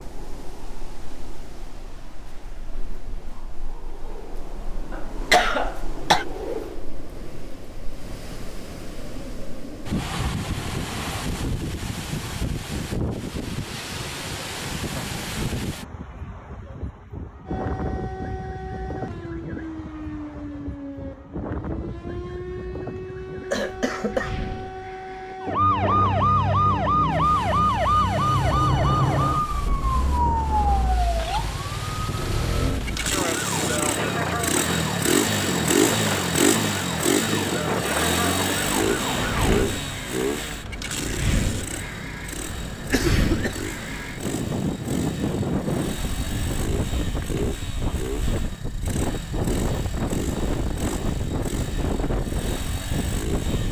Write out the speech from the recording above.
(no speech)